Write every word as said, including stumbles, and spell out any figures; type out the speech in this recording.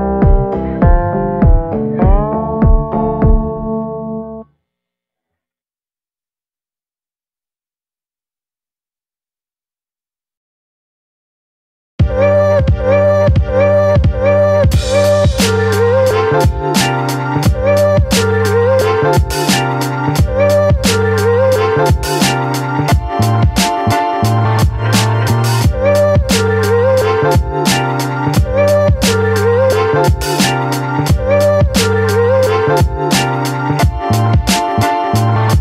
(no speech)